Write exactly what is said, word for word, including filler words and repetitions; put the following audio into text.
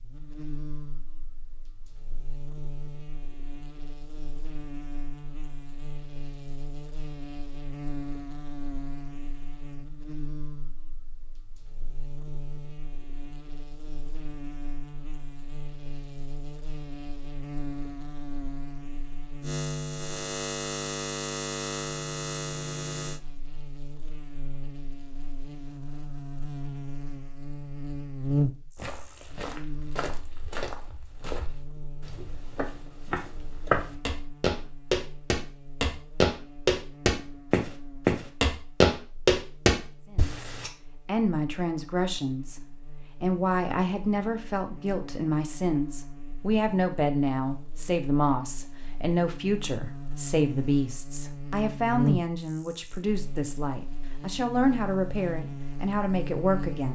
And my transgressions, and why I had never felt guilt in my sins. We have no bed now, save the moss, and no future, save the beasts. I have found the engine which produced this light. I shall learn how to repair it, and how to make it work again.